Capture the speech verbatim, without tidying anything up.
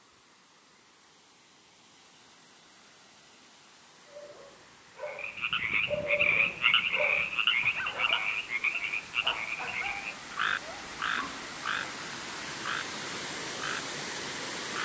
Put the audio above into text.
(no speech)